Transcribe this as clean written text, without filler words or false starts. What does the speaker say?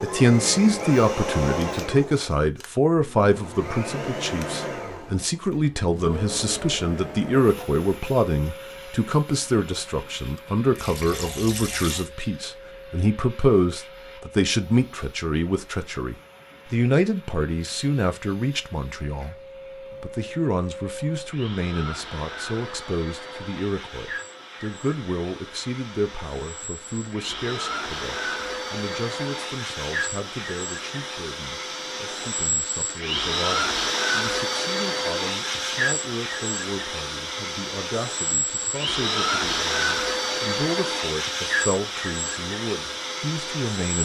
Etienne seized the opportunity to take aside 4 or 5 of the principal chiefs and secretly tell them his suspicion that the Iroquois were plotting to compass their destruction under cover of overtures of peace, and he proposed that they should meet treachery with treachery. The united parties soon after reached Montreal, but the Hurons refused to remain in a spot so exposed to the Iroquois. Their goodwill exceeded their power, for food was scarce at Quebec, and the Jesuits themselves had to bear the chief burden of keeping the sufferers alive. In the succeeding autumn, a small Iroquois war party had the audacity to cross over to the island and build a fort of felled trees in the woods. These to remain